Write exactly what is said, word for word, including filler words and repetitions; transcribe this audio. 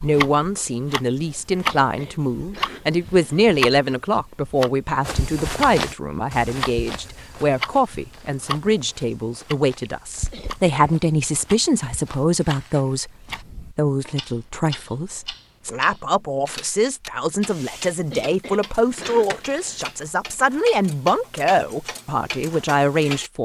No one seemed in the least inclined to move, and it was nearly eleven o'clock before we passed into the private room I had engaged, where coffee and some bridge tables awaited us. They hadn't any suspicions, I suppose, about those... those little trifles? Slap-up offices, thousands of letters a day full of postal orders, shuts us up suddenly, and bunco. Party which I arranged for